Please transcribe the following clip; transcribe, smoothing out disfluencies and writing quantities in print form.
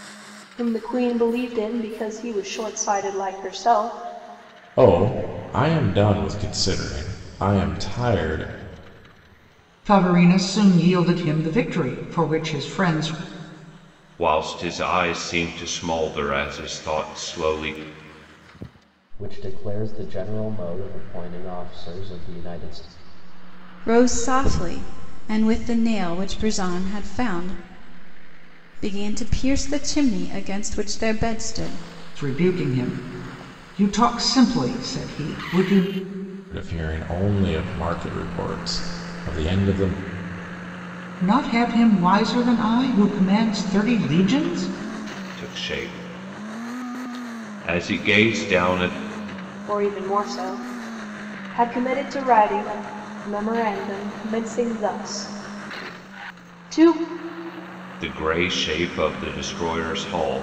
whom the queen believed in because he was short-sighted like herself. Oh, I am done with considering. I am tired. Favorinus soon yielded him the victory, for which his friends... Whilst his eyes seemed to smolder as his thoughts slowly... Which declares the general mode of appointing officers of the United States. Rose softly, and with the nail which Bruzon had found, began to pierce the chimney against which their bed stood. Rebuking him. You talk simply, said he. Would you... Of hearing only of market reports, of the end of them. Not have him wiser than I, who commands 30 legions? Took shape. As he gazed down at... Or even more so, had committed to writing a memorandum commencing thus. To... The gray shape of the destroyer's hull